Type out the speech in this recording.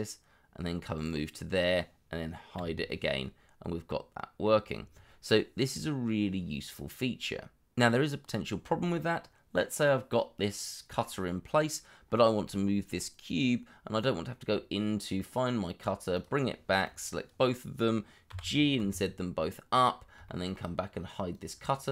and then come and move to there and then hide it again, and we've got that working. So this is a really useful feature. Now there is a potential problem with that. Let's say I've got this cutter in place, but I want to move this cube, and I don't want to have to go into find my cutter, bring it back, select both of them, G and Z them both up, and then come back and hide this cutter.